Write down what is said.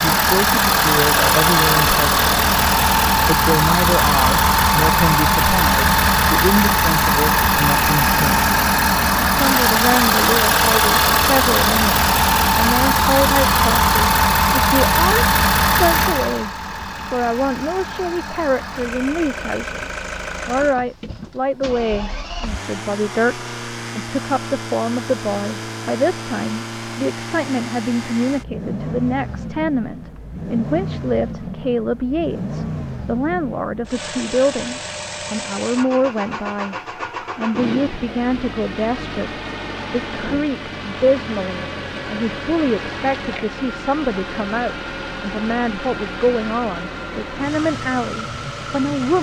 before to be clear that everyone has, but they neither are, nor can be supplied, the indispensable and nothing can. Stumbled along the little hallway for several minutes, and then called out softly, "If you are, search away, for I want no shady characters in these houses." "All right, light the way," answered Bobby Dirk, and took up the form of the boy. By this time, the excitement had been communicated to the next tenement, in which lived Caleb Yates, the landlord of the 2 buildings. An hour more went by, and the youth began to grow desperate. It creaked dismally, and he fully expected to see somebody come out and demand what was going on. The tenement alley, when a woman